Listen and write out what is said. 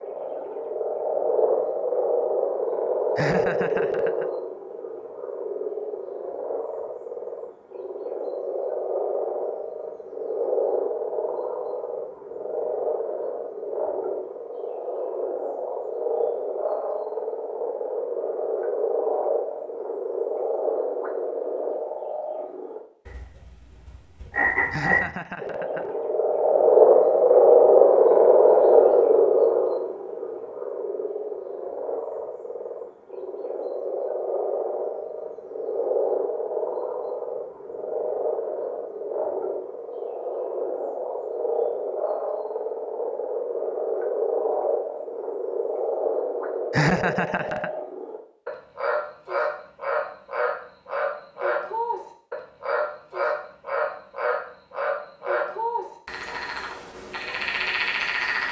(no speech)